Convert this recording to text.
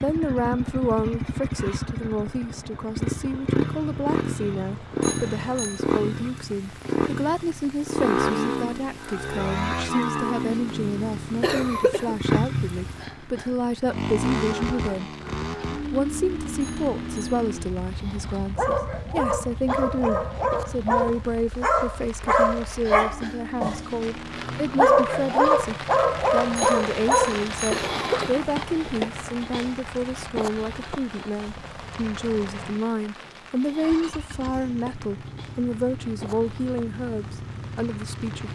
Then the ram flew on with Phrixus to the northeast across the sea which we call the Black Sea now, with the Hellens followed Euxine. The gladness in his face was of that active kind which seems to have energy enough not only to flash outwardly, but to light up busy vision within. One seemed to see thoughts as well as delight in his glances. "Yes, I think I do," said Mary bravely, her face getting more serious and her hands cold. "It must be Fred Lindsay." Then he turned to Asa and said, "Go back in peace and bend before the storm like a prudent man, in joys of the mind, and the rains of fire and metal, and the virtues of all healing herbs, and of the speech of